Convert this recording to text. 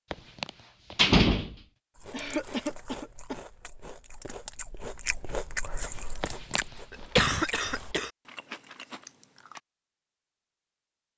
(no speech)